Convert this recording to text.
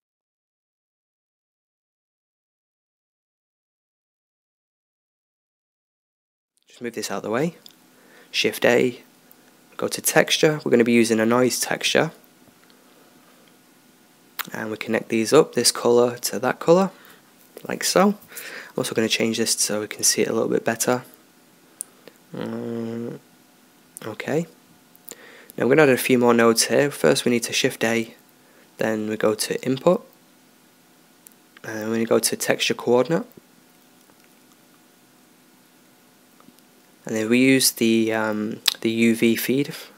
Just move this out of the way. Shift A, go to texture. We're going to be using a noise texture. And we connect these up, this colour to that colour, like so. I'm also going to change this so we can see it a little bit better. Okay. Now we're going to add a few more nodes here. First we need to Shift A, then we go to Input, and we're going to go to Texture Coordinate. And then we use the UV feed